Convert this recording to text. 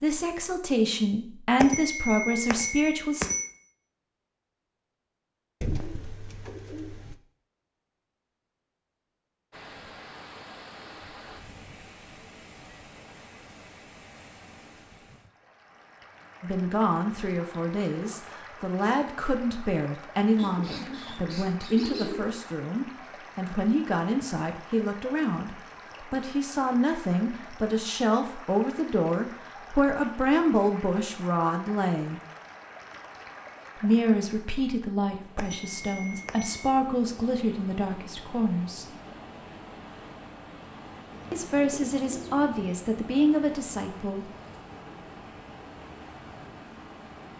This exaltation and this progress are spiritual. Been gone 3 or 4 days, the lad couldn't bear it any longer, but went into the first room, and when he got inside he looked around, but he saw nothing but a shelf over the door where a bramble bush rod lay. Mirrors repeated the light of precious stones, and sparkles glittered in the darkest corners. In these verses it is obvious that the being of a disciple